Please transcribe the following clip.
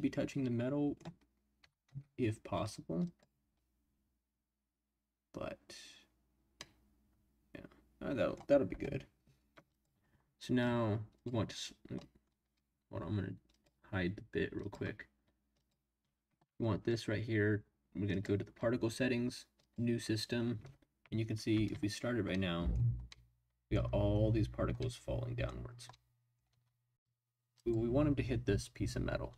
be touching the metal if possible, but yeah, that'll be good. So now we want to, hold on, I'm gonna hide the bit real quick. We want this right here. We're gonna go to the particle settings, new system, and you can see if we started right now, we got all these particles falling downwards. We want them to hit this piece of metal.